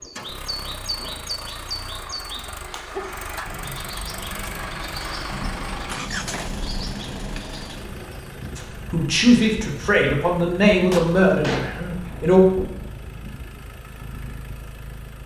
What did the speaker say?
Who chooseth to trade upon the name of the murdered man in all